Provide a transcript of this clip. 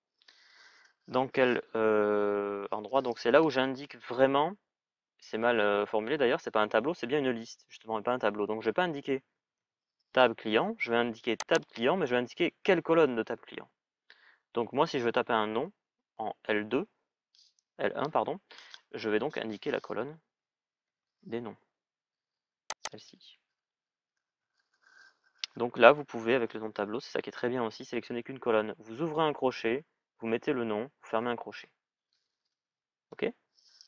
Dans quel endroit? Donc c'est là où j'indique vraiment, c'est mal formulé d'ailleurs, c'est pas un tableau, c'est bien une liste, justement, et pas un tableau. Donc je vais pas indiquer tab client, je vais indiquer tab client, mais je vais indiquer quelle colonne de tab client. Donc moi, si je veux taper un nom en L1, pardon, je vais donc indiquer la colonne des noms, celle-ci. Donc là, vous pouvez, avec le nom de tableau, c'est ça qui est très bien aussi, sélectionner qu'une colonne. Vous ouvrez un crochet, vous mettez le nom, vous fermez un crochet. Ok?